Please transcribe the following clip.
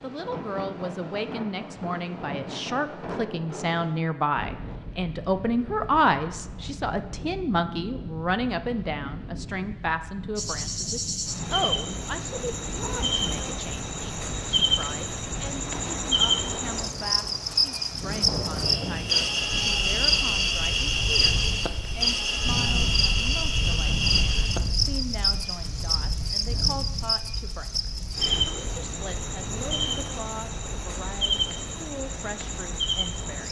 The little girl was awakened next morning by a sharp clicking sound nearby, and opening her eyes, she saw a tin monkey running up and down, a string fastened to a branch of the tree. "Oh, I should be glad to make a change," she cried, and picking up the camel's back, she sprang upon the tiger, who thereupon dried his tears, and smiled in a most delightful manner. The queen now joined Dot, and they called Tot to breakfast. Mr. Split had loaded the claw with a variety of cool, fresh fruit and berries.